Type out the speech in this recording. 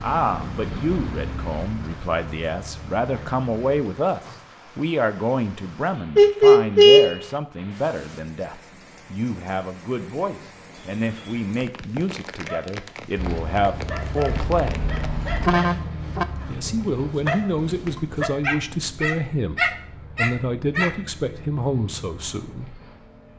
"Ah, but you, Redcomb," replied the ass, "rather come away with us. We are going to Bremen to find there something better than death. You have a good voice, and if we make music together, it will have full play." "Yes, he will, when he knows it was because I wished to spare him, and that I did not expect him home so soon."